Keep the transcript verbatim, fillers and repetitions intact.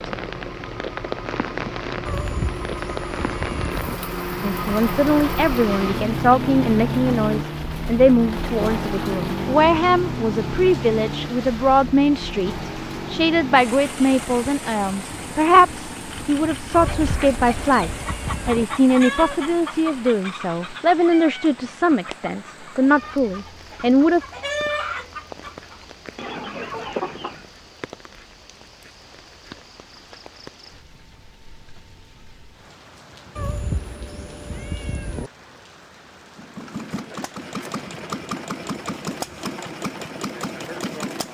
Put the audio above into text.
When suddenly everyone began talking and making a noise, and they moved towards the room. Wareham was a pretty village with a broad main street, shaded by great maples and elms. Perhaps he would have sought to escape by flight, had he seen any possibility of doing so. Levin understood to some extent, but not fully, and would have